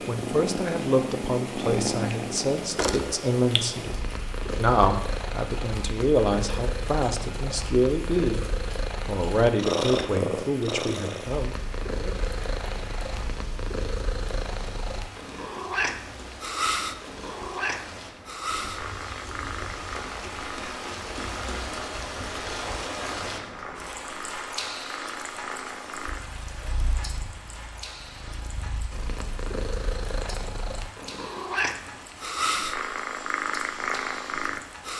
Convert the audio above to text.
When first I had looked upon the place, I had sensed its immensity. Now I began to realize how vast it must really be. Already the gateway through which we had come.